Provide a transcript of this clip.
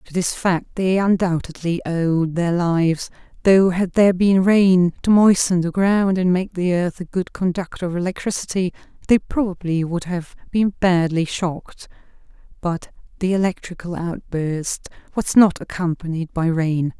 To this fact they undoubtedly owed their lives, though had there been rain to moisten the ground and make the earth a good conductor of electricity, they probably would have been badly shocked. But the electrical outburst was not accompanied by rain.